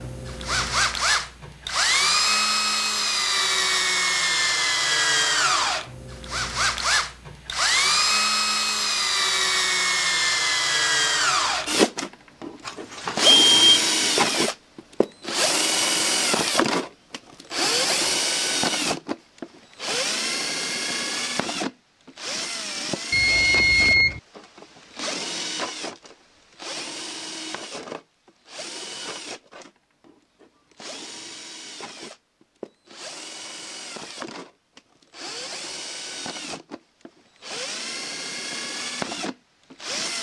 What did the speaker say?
(no speech)